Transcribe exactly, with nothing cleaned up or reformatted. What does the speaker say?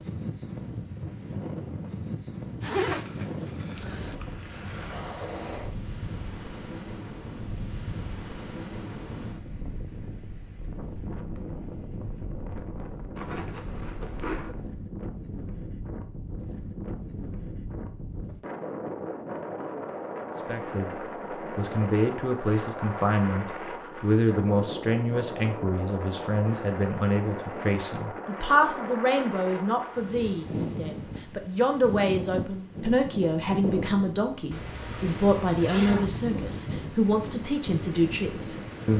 Was conveyed to a place of confinement, whither the most strenuous enquiries of his friends had been unable to trace him. The path of the rainbow is not for thee, he said, but yonder way is open. Pinocchio, having become a donkey, is bought by the owner of a circus, who wants to teach him to do tricks.